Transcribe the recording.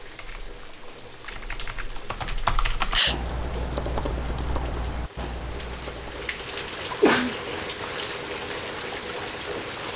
(no speech)